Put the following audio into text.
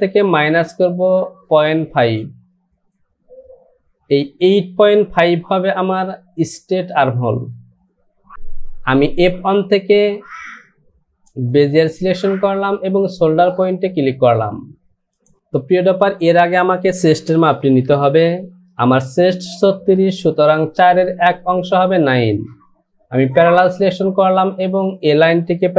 থেকে মাইনাস করব 0.5 এই 8.5 হবে আমার স্টেট আর্মহোল আমি F1 থেকে বেজিয়ার সিলেকশন করলাম এবং শোল্ডার পয়েন্টে ক্লিক করলাম তো প্রিয় ডপার এর আগে আমাকে চেস্টের মাপটি নিতে হবে আমার চেস্ট 36 সুতরাং 4 এর 1 অংশ হবে 9 আমি প্যারালাল সিলেকশন করলাম এবং এই লাইনটিকে